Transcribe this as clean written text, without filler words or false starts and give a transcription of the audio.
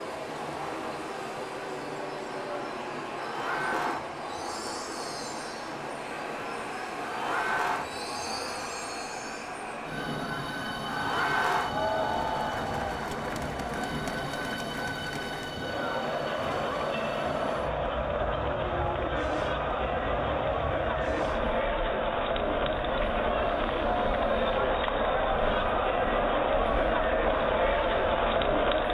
(no speech)